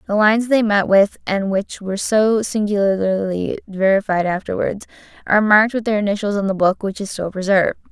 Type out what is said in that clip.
The lines they met with, and which were so singularly verified afterwards, are marked with their initials in the book, which is still preserved.